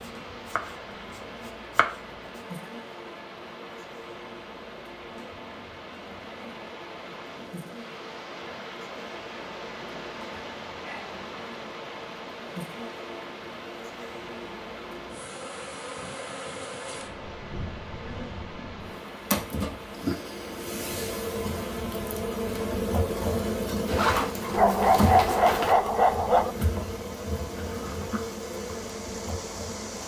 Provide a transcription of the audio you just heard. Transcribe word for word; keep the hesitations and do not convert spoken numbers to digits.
(no speech)